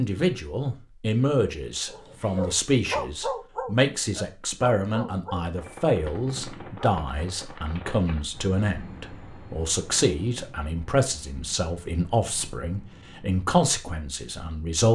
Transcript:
individual emerges from the species, makes his experiment and either fails, dies and comes to an end, or succeeds and impresses himself in offspring, in consequences and results